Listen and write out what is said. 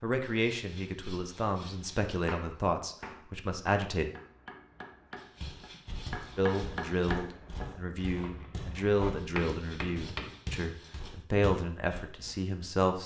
For recreation, he could twiddle his thumbs and speculate on the thoughts which must agitate him. Drilled and drilled and reviewed, and drilled and drilled and reviewed, and failed in an effort to see himself